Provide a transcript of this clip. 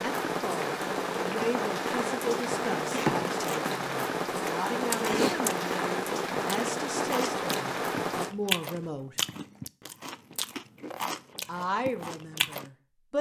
Grade of physical disgust was taken, blotting out any memory as distasteful but more remote. I remember.